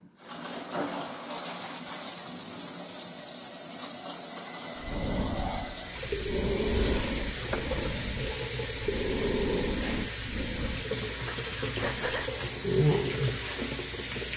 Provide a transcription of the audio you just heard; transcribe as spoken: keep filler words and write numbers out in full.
(no speech)